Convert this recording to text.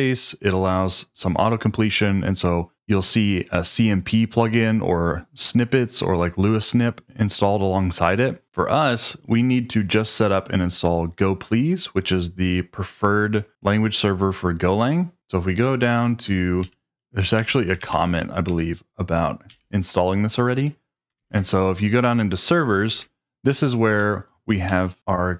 case, it allows some auto completion. And so you'll see a CMP plugin or snippets or like Lua snip installed alongside it. For us, we need to just set up and install GoPlease, which is the preferred language server for Golang. So if we go down to, there's actually a comment, I believe, about installing this already. And so if you go down into servers, this is where we have our